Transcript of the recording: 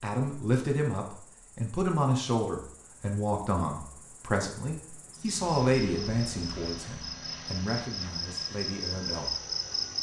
Adam lifted him up and put him on his shoulder and walked on. Presently, he saw a lady advancing towards him and recognized Lady Arabella.